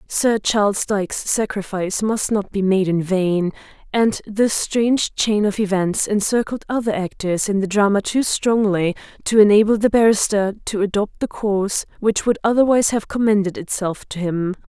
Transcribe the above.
Sir Charles Dyke's sacrifice must not be made in vain, and the strange chain of events encircled other actors in the drama too strongly to enable the barrister to adopt the course which would otherwise have commended itself to him.